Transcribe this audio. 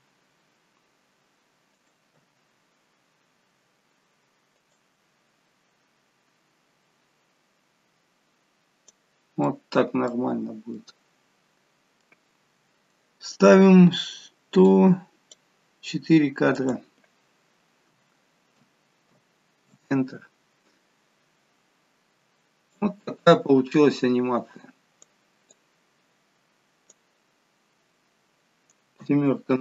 Вот так нормально будет. Ставим 104 кадра. Enter. Вот такая получилась анимация. 7.